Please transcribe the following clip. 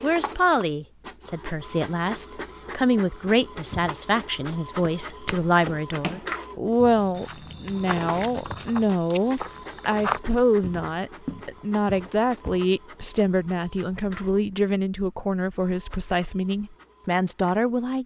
"Where's Polly?" said Percy at last, coming with great dissatisfaction in his voice to the library door. "Well, now, no, I suppose not. Not exactly," stammered Matthew, uncomfortably driven into a corner for his precise meaning. "Man's daughter, will I